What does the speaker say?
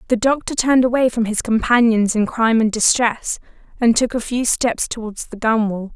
The doctor turned away from his companions in crime and distress and took a few steps towards the gunwale.